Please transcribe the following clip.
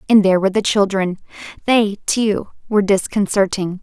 and there were the children. They, too, were disconcerting.